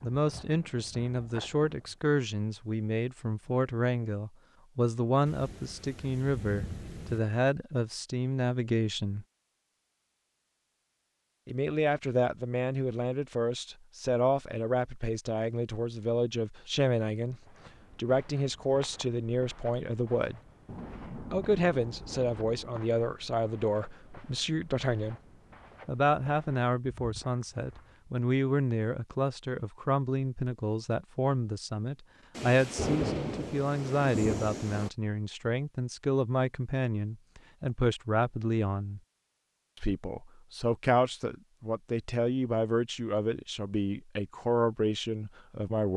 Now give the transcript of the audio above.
The most interesting of the short excursions we made from Fort Wrangell was the one up the Stickeen River to the head of steam navigation. Immediately after that, the man who had landed first set off at a rapid pace diagonally towards the village of Scheveningen, directing his course to the nearest point of the wood. "Oh, good heavens," said a voice on the other side of the door. "Monsieur d'Artagnan." About half an hour before sunset, when we were near a cluster of crumbling pinnacles that formed the summit, I had ceased to feel anxiety about the mountaineering strength and skill of my companion, and pushed rapidly on. People, so couched that what they tell you by virtue of it shall be a corroboration of my word.